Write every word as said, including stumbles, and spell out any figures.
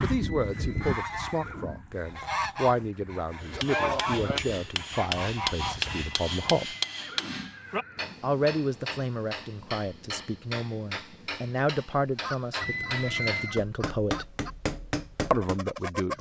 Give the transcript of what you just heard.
With these words he pulled up the smock-frock, and, winding it around his middle, drew a charity fire and placed his feet upon the hob. Already was the flame erecting quiet to speak no more, and now departed from us with the permission of the gentle poet. One of them that would do it